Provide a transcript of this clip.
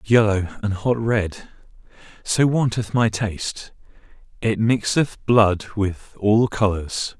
yellow and hot red. So wanteth my taste. It mixeth blood with all colours.